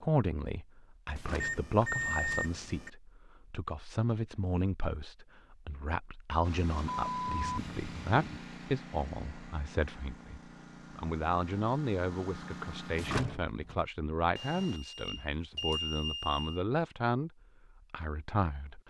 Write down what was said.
Accordingly, I placed the block of ice on the seat, took off some of its Morning Post, and wrapped Algernon up decently. "That is all," I said faintly, and with Algernon, the over-whiskered crustacean, firmly clutched in the right hand, and Stonehenge supported in the palm of the left hand, I retired.